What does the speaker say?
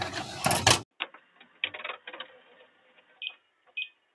(no speech)